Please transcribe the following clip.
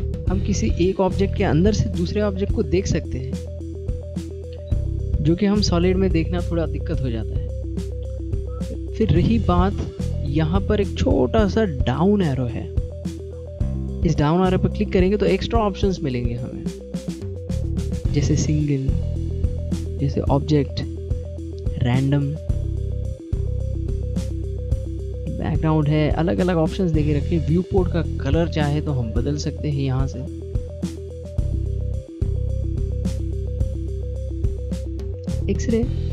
हम किसी एक ऑब्जेक्ट के अंदर से दूसरे ऑब्जेक्ट को देख सकते हैं, जो कि हम सॉलिड में देखना थोड़ा दिक्कत हो जाता है। फिर रही बात, यहाँ पर एक छोटा सा डाउन एरो है, इस डाउन एरो पर क्लिक करेंगे तो एक्स्ट्रा ऑप्शंस मिलेंगे हमें, जैसे सिंगल, जैसे ऑब्जेक्ट, रैंडम, बैकग्राउंड है, अलग अलग ऑप्शंस देके रखे। व्यू पोर्ट का कलर चाहे तो हम बदल सकते हैं यहाँ से। एक्सरे